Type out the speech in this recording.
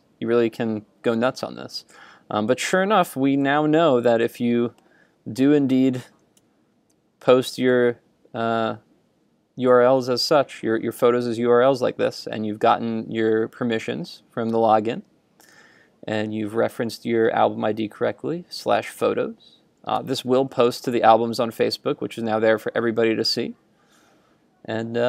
you really can go nuts on this. But sure enough, we now know that if you do indeed post your URLs as such, your photos as URLs like this, and you've gotten your permissions from the login, and you've referenced your album ID correctly, /photos, this will post to the albums on Facebook, which is now there for everybody to see. And